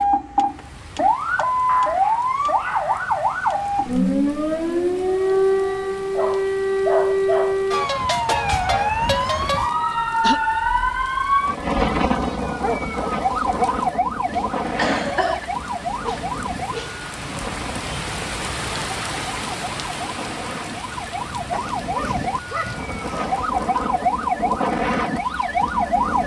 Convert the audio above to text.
(no speech)